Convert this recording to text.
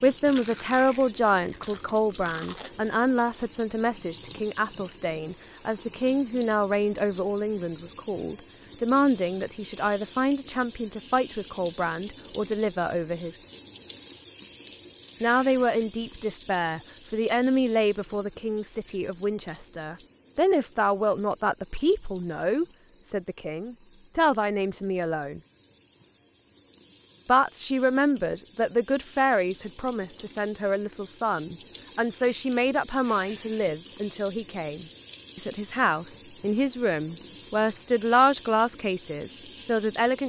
With them was a terrible giant called Colbrand, and Anlaf had sent a message to King Athelstane, as the king who now reigned over all England was called, demanding that he should either find a champion to fight with Colbrand or deliver over his. Now they were in deep despair, for the enemy lay before the king's city of Winchester. "Then if thou wilt not that the people know," said the king, "tell thy name to me alone." But she remembered that the good fairies had promised to send her a little son, and so she made up her mind to live until he came. At his house, in his room, where stood large glass cases filled with elegant